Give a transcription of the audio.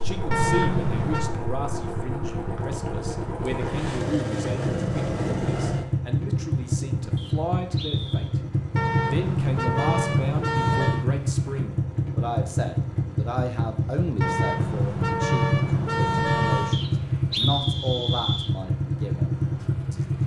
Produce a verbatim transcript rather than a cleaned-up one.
She could see when they reached the grassy fringe of the precipice where the kangaroo was able to pick the lilies, and literally seemed to fly to their fate. Then came the last bound before the great spring. But I have said that I have only set forth to achieve complete emotions. Not all that might be given.